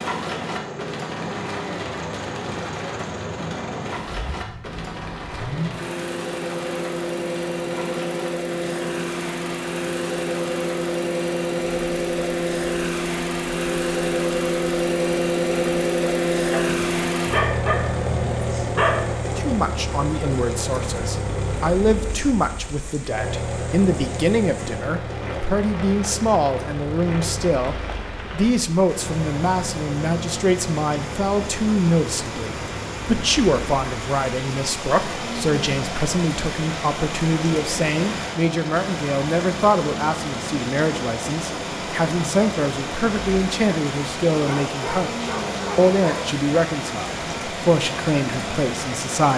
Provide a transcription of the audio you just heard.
On the inward sources. I live too much with the dead. In the beginning of dinner, the party being small and the room still, these motes from the massive magistrate's mind fell too noticeably. But you are fond of riding, Miss Brooke, Sir James presently took an opportunity of saying. Major Martingale never thought about asking to see the marriage license. Captain Sinclair was perfectly enchanted with her skill in making punch. Old Aunt should be reconciled, for she claimed her place in society.